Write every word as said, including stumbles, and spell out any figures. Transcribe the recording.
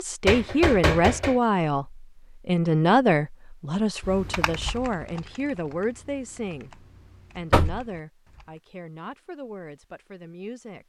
Stay here and rest a while. And another, let us row to the shore and hear the words they sing. And another, I care not for the words, but for the music.